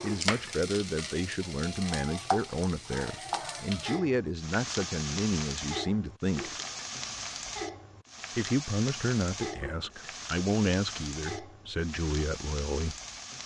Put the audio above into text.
It is much better that they should learn to manage their own affairs. And Juliet is not such a ninny as you seem to think. If you promised her not to ask, I won't ask either, said Juliet loyally.